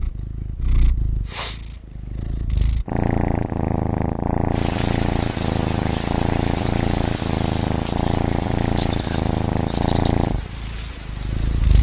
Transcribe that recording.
(no speech)